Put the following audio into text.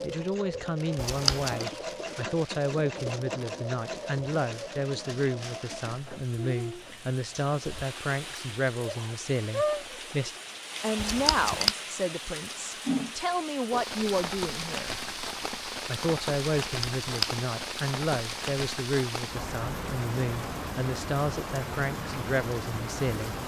It would always come in one way. I thought I awoke in the middle of the night, and lo, there was the room with the sun and the moon and the stars at their pranks and revels in the ceiling. And now, said the prince, tell me what you are doing here. I thought I awoke in the middle of the night, and lo, there was the room with the sun and the moon and the stars at their pranks and revels in the ceiling.